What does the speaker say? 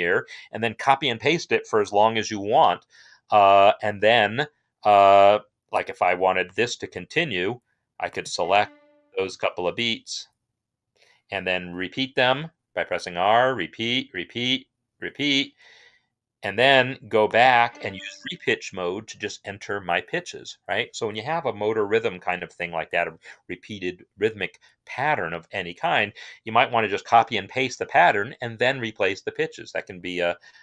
here, and then copy and paste it for as long as you want. And then, like if I wanted this to continue, I could select those couple of beats and then repeat them by pressing R, repeat, repeat, repeat, and then go back and use repitch mode to just enter my pitches, right? So when you have a motor rhythm kind of thing like that, a repeated rhythmic pattern of any kind, you might want to just copy and paste the pattern and then replace the pitches. That can be a